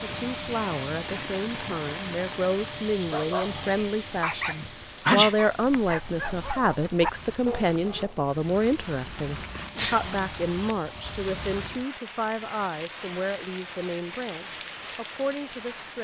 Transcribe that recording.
to flower at the same time, there grows mingling in friendly fashion, while their unlikeness of habit makes the companionship all the more interesting. Cut back in March to within 2 to 5 eyes from where it leaves the main branch, according to the strip.